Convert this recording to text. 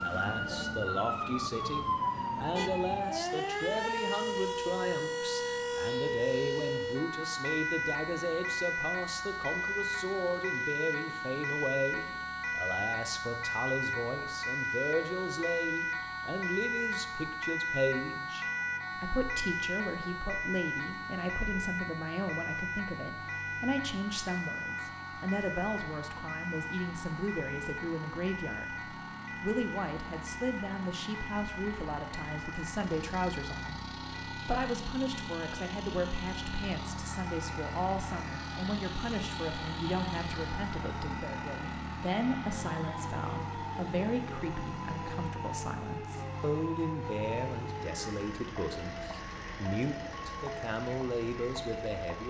Alas, the lofty city, and alas, the trebly 100 triumphs, and the day when Brutus made the dagger's edge surpass the conqueror's sword in bearing fame away. Alas for Tully's voice, and Virgil's lay, and Livy's pictured page. I put teacher where he put lady, and I put in something of my own when I could think of it, and I changed some words. Annetta Bell's worst crime was eating some blueberries that grew in the graveyard. Willie White had slid down the sheep-house roof a lot of times with his Sunday trousers on. But I was punished for it because I had to wear patched pants to Sunday school all summer, and when you're punished for a thing, you don't have to repent of it, declared Willie. Then a silence fell, a very creepy, uncomfortable silence. Old in bare and desolated bosoms, mute the camel labours with the heavy